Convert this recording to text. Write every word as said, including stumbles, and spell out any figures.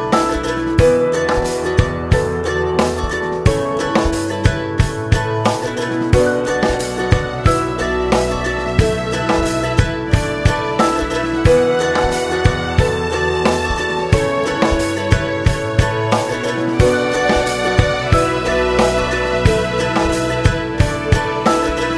(no speech)